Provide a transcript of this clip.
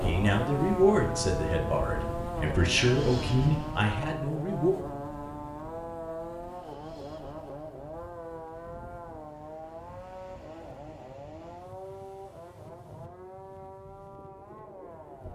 Now the reward, said the head bard, and for sure, O king, I had no reward.